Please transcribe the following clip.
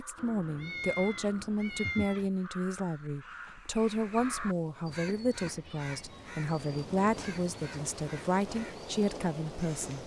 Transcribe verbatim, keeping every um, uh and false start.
Next morning, the old gentleman took Marian into his library, told her once more how very little surprised and how very glad he was that instead of writing, she had come in person.